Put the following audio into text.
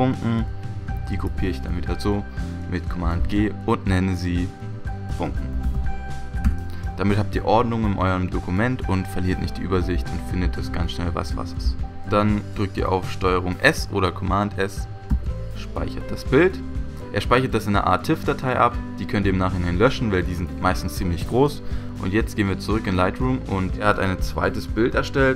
Funken. Die kopiere ich dann wieder so mit Command G und nenne sie Funken. Damit habt ihr Ordnung in eurem Dokument und verliert nicht die Übersicht und findet es ganz schnell, was ist. Dann drückt ihr auf STRG S oder Command S, speichert das Bild. Er speichert das in einer ARTIF-Datei ab, die könnt ihr im Nachhinein löschen, weil die sind meistens ziemlich groß. Und jetzt gehen wir zurück in Lightroom und er hat ein zweites Bild erstellt.